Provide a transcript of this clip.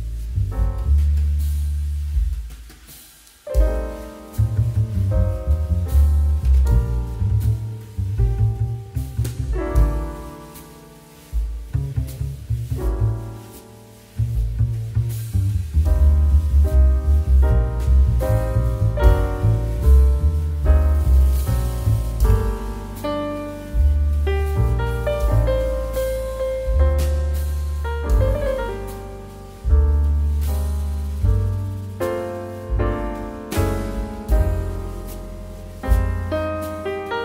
(no speech)